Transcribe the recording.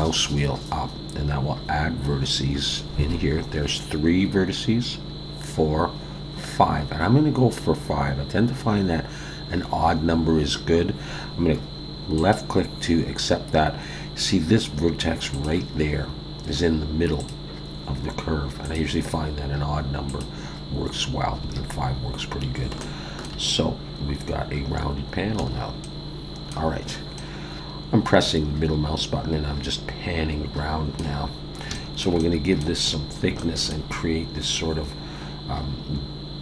mouse wheel up, and that will add vertices in here. There's 3 vertices, 4, 5, and I'm going to go for 5. I tend to find that an odd number is good. I'm going to left click to accept that. See, this vertex right there is in the middle of the curve, and I usually find that an odd number works well, and 5 works pretty good. So we've got a rounded panel now. Alright, I'm pressing the middle mouse button and I'm just panning around now. So we're going to give this some thickness and create this sort of